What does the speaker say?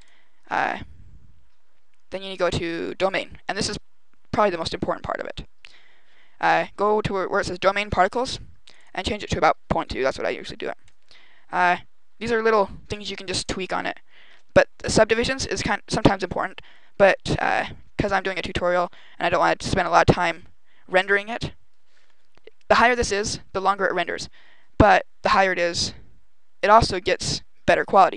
then you need to go to domain, and this is probably the most important part of it. Go to where it says domain particles and change it to about 0.2. That's what I usually do it. These are little things you can just tweak on it, but the subdivisions is sometimes important, but because I'm doing a tutorial and I don't want to spend a lot of time rendering it, the higher this is, the longer it renders, but the higher it is, it also gets better quality.